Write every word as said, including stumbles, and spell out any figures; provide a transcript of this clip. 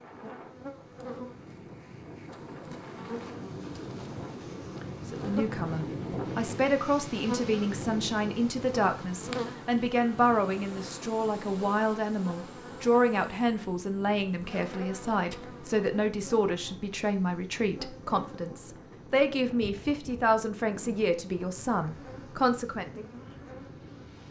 Newcomer. I sped across the intervening sunshine into the darkness and began burrowing in the straw like a wild animal, drawing out handfuls and laying them carefully aside so that no disorder should betray my retreat. Confidence. They give me fifty thousand francs a year to be your son. Consequently,